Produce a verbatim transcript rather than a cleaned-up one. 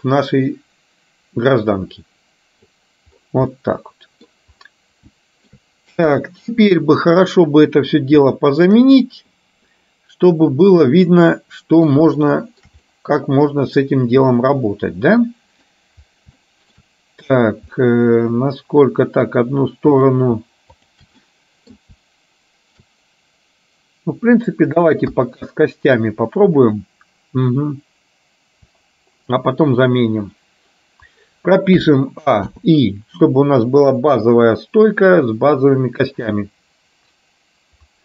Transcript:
нашей гражданки. Вот так вот. Так, теперь бы хорошо бы это все дело позаменить, чтобы было видно, что можно, как можно с этим делом работать, да? Так, э, насколько так, одну сторону. Ну, в принципе, давайте пока с костями попробуем. Угу. А потом заменим. Пропишем А и, чтобы у нас была базовая стойка с базовыми костями.